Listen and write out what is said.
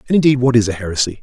And indeed, what is a heresy?